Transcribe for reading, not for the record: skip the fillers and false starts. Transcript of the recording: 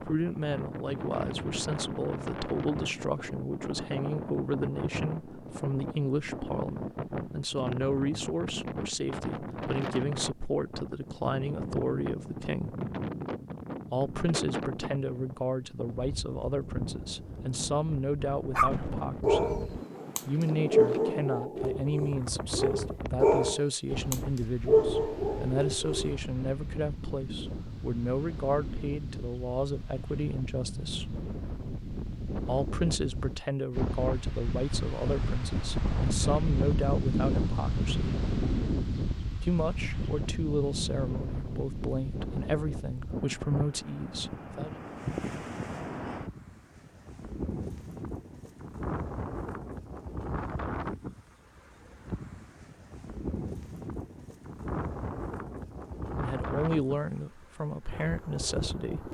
Prudent men, likewise, were sensible of the total destruction which was hanging over the nation from the English Parliament, and saw no resource or safety but in giving support to the declining authority of the king. All princes pretend a regard to the rights of other princes, and some, no doubt, without hypocrisy. Human nature cannot by any means subsist without the association of individuals, and that association never could have place were no regard paid to the laws of equity and justice. All princes pretend a regard to the rights of other princes, and some, no doubt, without hypocrisy. Too much or too little ceremony, both blamed, and everything which promotes ease. And had only learned from apparent necessity